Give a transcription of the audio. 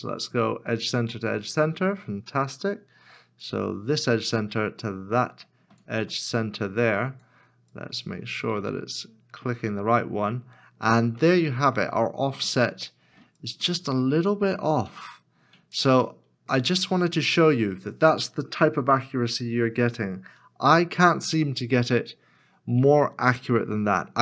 So let's go edge center to edge center. Fantastic. So this edge center to that edge center there. Let's make sure that it's clicking the right one. And there you have it. Our offset is just a little bit off. So I just wanted to show you that that's the type of accuracy you're getting. I can't seem to get it more accurate than that.